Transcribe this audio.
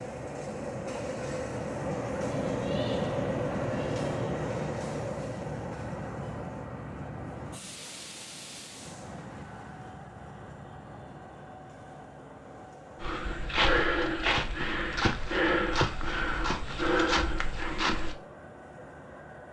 (no speech)